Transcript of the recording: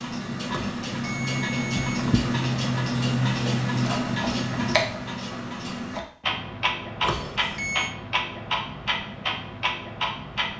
(no speech)